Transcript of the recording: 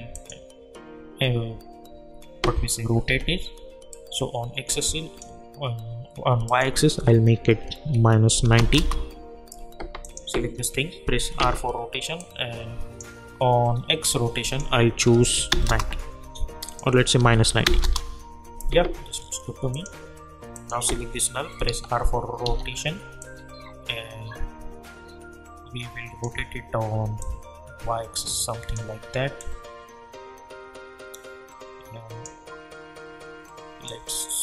what we say, rotate it. So on x-axis, on y-axis, I'll make it -90. Select this thing, press R for rotation, and on X rotation I'll choose 90, or let's say -90. Yeah, just looks good to me. Now select this null, press R for rotation, and we will rotate it on y-axis, something like that. Let's